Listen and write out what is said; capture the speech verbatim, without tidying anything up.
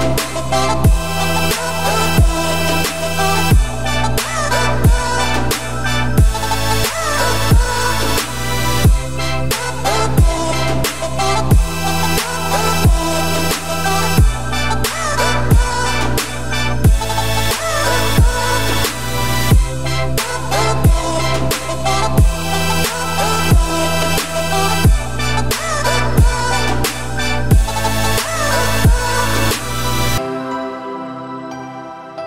(no speech)